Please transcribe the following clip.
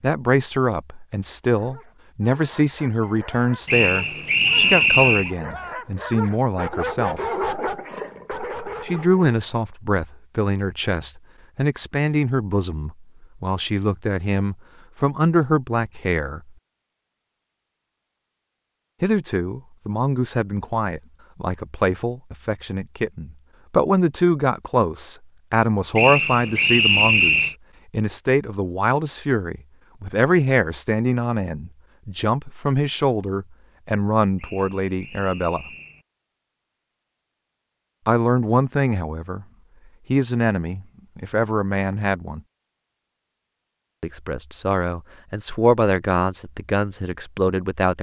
That braced her up, and still, never ceasing her return stare, she got color again, and seemed more like herself. She drew in a soft breath, filling her chest and expanding her bosom, while she looked at him from under her black hair. Hitherto, the mongoose had been quiet, like a playful, affectionate kitten. But when the two got close, Adam was horrified to see the mongoose, in a state of the wildest fury, with every hair standing on end, jump from his shoulder and run toward Lady Arabella. I learned one thing, however. He is an enemy, if ever a man had one. Expressed sorrow, and swore by their gods that the guns had exploded without